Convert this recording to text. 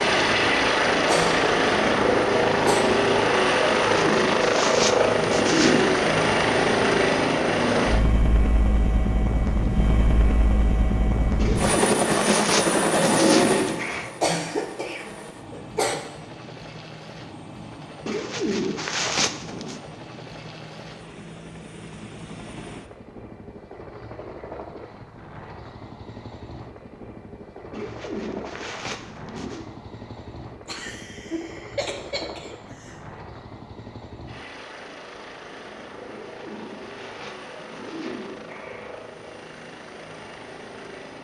(no speech)